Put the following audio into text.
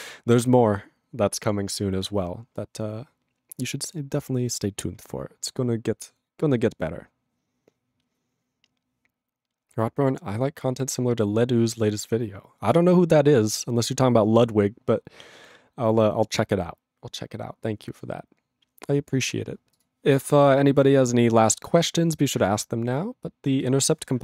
there's more that's coming soon as well that you should definitely stay tuned for. It's gonna get better. Rotburn, I like content similar to Ledu's latest video. I don't know who that is, unless you're talking about Ludwig, but I'll check it out. I'll check it out. Thank you for that. I appreciate it. If anybody has any last questions, be sure to ask them now. But the intercept component